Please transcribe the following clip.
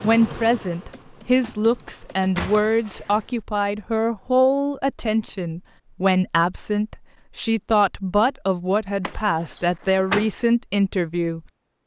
When present, his looks and words occupied her whole attention. When absent, she thought but of what had passed at their recent interview.